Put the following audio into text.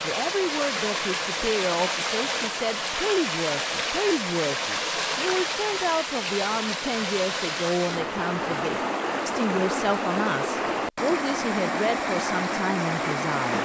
Every word that his superior officers, he said, praiseworthy. They were sent out of the army 10 years ago on account of the casting yourself on us. All this he had read for some time in his eyes.